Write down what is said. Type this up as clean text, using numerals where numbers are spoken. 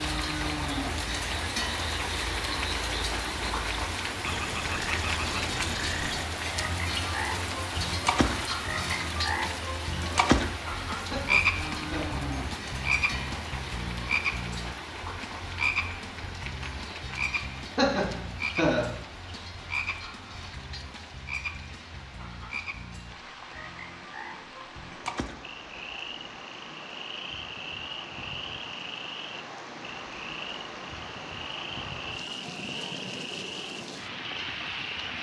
(no speech)